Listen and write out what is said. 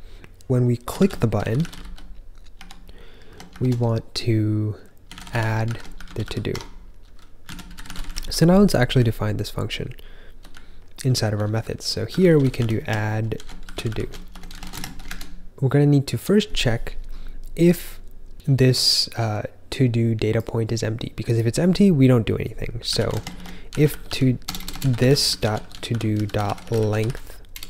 when we click the button, we want to add the to-do. So now let's actually define this function inside of our methods. So here we can do add to-do. We're going to need to first check if this to-do data point is empty, because if it's empty, we don't do anything. So if this.to-do.length